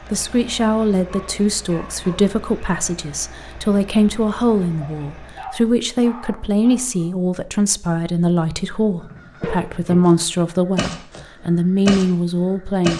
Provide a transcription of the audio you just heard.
The screech owl led the two storks through difficult passages till they came to a hole in the wall, through which they could plainly see all that transpired in the lighted hall, packed with the monster of the well, and the meaning was all plain